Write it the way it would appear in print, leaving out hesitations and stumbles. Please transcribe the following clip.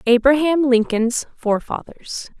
Abraham Lincoln's forefathers.